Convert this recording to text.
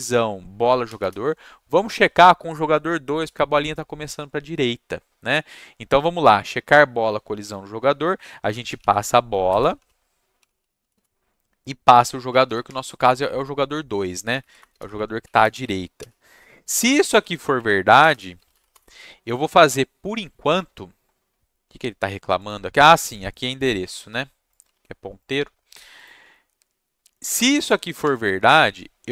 visão, bola, jogador. Vamos checar com o jogador 2, porque a bolinha está começando para a direita, né? Então, vamos lá. Checar bola, colisão, jogador. A gente passa a bola e passa o jogador, que no nosso caso é o jogador 2, né? É o jogador que está à direita. Se isso aqui for verdade, eu vou fazer, por enquanto... O que ele está reclamando aqui? Ah, sim, aqui é endereço, né? É ponteiro. Se isso aqui for verdade...